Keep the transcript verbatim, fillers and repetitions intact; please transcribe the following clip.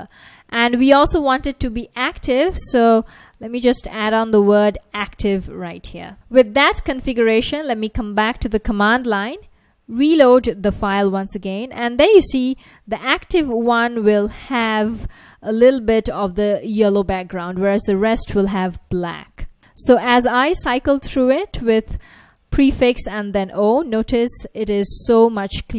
And we also want it to be active, so let me just add on the word active right here. With that configuration, let me come back to the command line, reload the file once again, and there you see the active one will have a little bit of the yellow background, whereas the rest will have black. So as I cycle through it with prefix and then O, notice it is so much clearer.